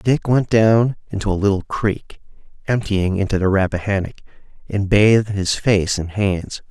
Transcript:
Dick went down into a little creek, emptying into the Rappahannock, and bathed his face and hands